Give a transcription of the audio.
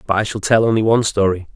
but I shall tell only one story.